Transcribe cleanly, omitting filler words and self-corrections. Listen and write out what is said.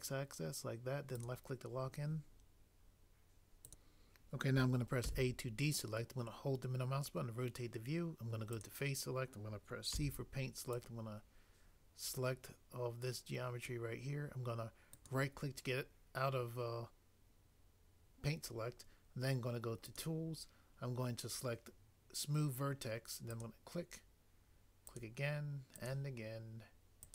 X-axis like that, then left click to lock in. Okay, now I'm going to press A to deselect. I'm going to hold the middle mouse button to rotate the view. I'm going to go to face select. I'm going to press C for paint select. I'm going to select all of this geometry right here. I'm going to right click to get it out of paint select. And then I'm going to go to tools. I'm going to select smooth vertex. And then I'm going to click again and again.